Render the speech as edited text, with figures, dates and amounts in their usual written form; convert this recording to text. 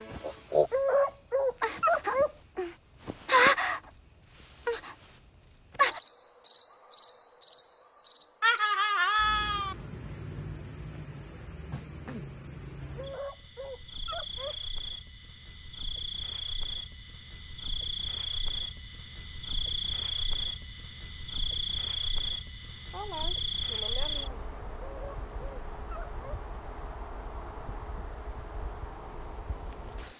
(no speech)